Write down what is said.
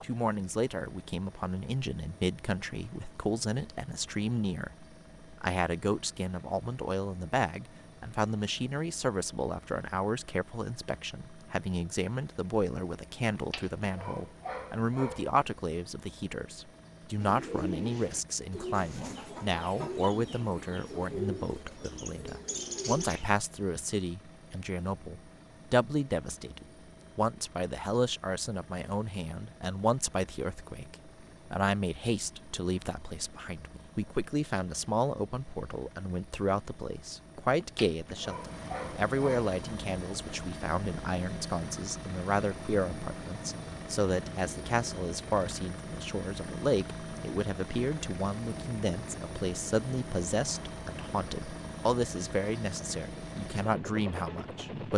2 mornings later, we came upon an engine in mid-country, with coals in it and a stream near. I had a goat skin of almond oil in the bag, and found the machinery serviceable after an hour's careful inspection, having examined the boiler with a candle through the manhole, and removed the autoclaves of the heaters. Do not run any risks in climbing, now, or with the motor, or in the boat, with Helena. Once I passed through a city, Adrianople, doubly devastated, once by the hellish arson of my own hand, and once by the earthquake, and I made haste to leave that place behind me. We quickly found a small open portal and went throughout the place, quite gay at the shelter, everywhere lighting candles which we found in iron sconces in the rather queer apartments, so that, as the castle is far seen from the shores of the lake, it would have appeared to one looking thence a place suddenly possessed and haunted. All this is very necessary. You cannot dream how much. But